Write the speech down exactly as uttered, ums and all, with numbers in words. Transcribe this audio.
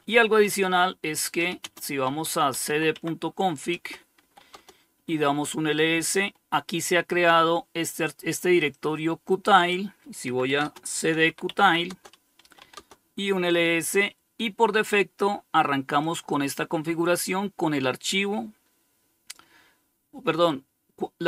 Y algo adicional es que si vamos a cd.config y damos un ls, aquí se ha creado este, este directorio qtile. Si voy a cd qtile y un ls, y por defecto arrancamos con esta configuración con el archivo, oh, perdón,